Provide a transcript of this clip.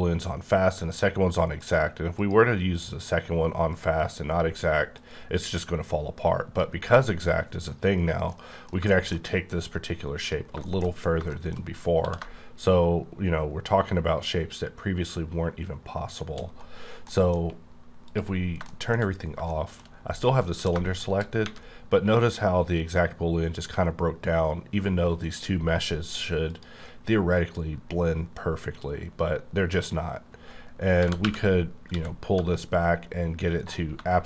booleans on fast and the second one's on exact. And if we were to use the second one on fast and not exact, it's just going to fall apart. But because exact is a thing now, we can actually take this particular shape a little further than before. So, you know, we're talking about shapes that previously weren't even possible. So if we turn everything off, I still have the cylinder selected, but notice how the exact boolean just kind of broke down, even though these two meshes should theoretically blend perfectly, but they're just not. And we could, you know, pull this back and get it to absolutely